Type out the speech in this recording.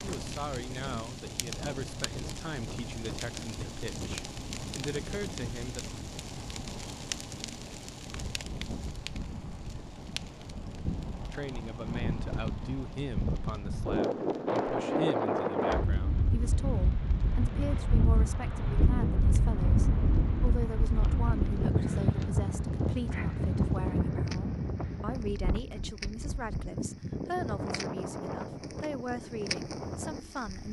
He was sorry now that he had ever spent his time teaching the Texans to pitch, and it occurred to him that training of a man to outdo him upon the slab and push him into the background. He was tall, and appeared to be more respectably clad than his fellows, although there was not one who looked as though he possessed a complete outfit of wearing apparel. If I read any, it shall be Mrs. Radcliffe's. Her novels are amusing enough. They are worth reading. Some fun and